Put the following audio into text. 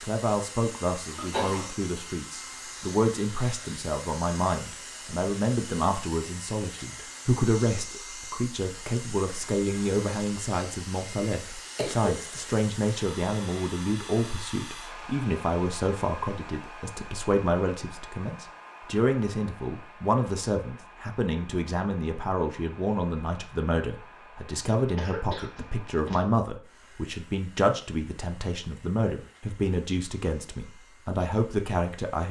Clerval spoke thus as we hurried through the streets. The words impressed themselves on my mind, and I remembered them afterwards in solitude. Who could arrest a creature capable of scaling the overhanging sides of Mont Salef? Besides, the strange nature of the animal would elude all pursuit, even if I were so far credited as to persuade my relatives to commence. During this interval, one of the servants, happening to examine the apparel she had worn on the night of the murder, had discovered in her pocket the picture of my mother, which had been judged to be the temptation of the murder, have been adduced against me, and I hope the character I